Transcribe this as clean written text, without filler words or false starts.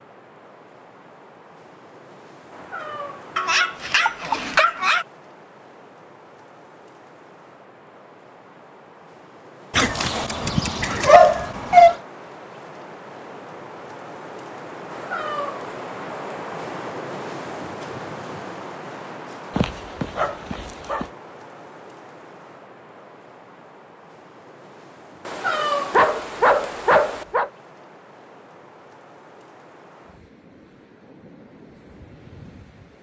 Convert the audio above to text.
(no speech)